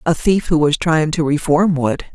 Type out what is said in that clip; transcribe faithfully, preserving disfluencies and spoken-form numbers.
A thief who was trying to reform would.